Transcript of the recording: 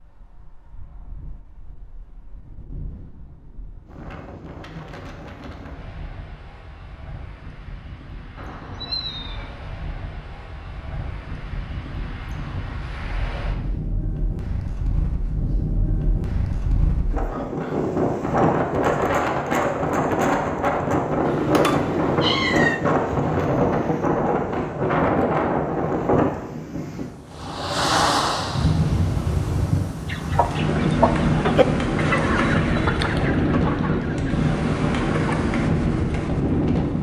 (no speech)